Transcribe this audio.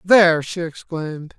"There!" she exclaimed.